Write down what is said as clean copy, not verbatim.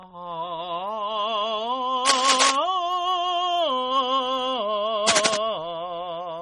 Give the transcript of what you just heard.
(no speech)